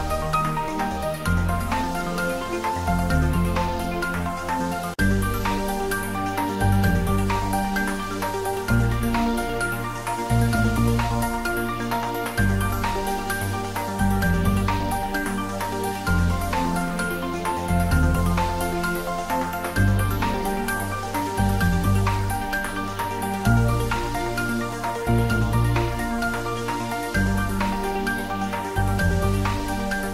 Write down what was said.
(no speech)